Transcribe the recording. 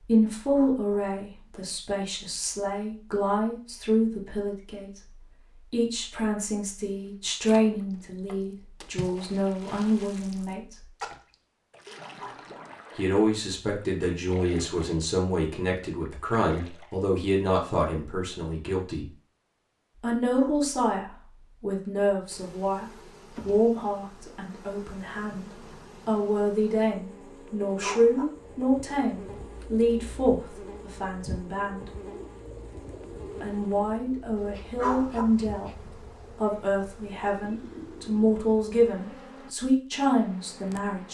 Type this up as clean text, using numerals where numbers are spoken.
In full array, the spacious sleigh glides through the pillared gate. Each prancing steed, straining to lead, draws no unwilling mate. He had always suspected that Julius was in some way connected with the crime, although he had not thought him personally guilty. A noble sire, with nerves of wire, warm heart and open hand, a worthy dame, nor shrew nor tame, lead forth the phantom band. And wide o'er hill and dell, of earthly heaven to mortals given, sweet chimes the marriage